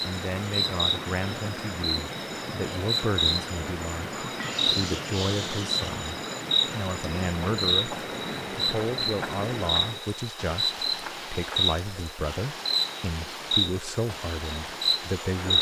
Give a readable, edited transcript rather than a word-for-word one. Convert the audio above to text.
and then may God grant unto you that your burdens may be light, through the joy of his Son. Now if a man murdereth, behold, will our law, which is just, take the life of his brother, and who was so hardened that they would